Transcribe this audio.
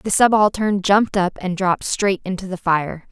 The subaltern jumped up and dropped straight into the fire.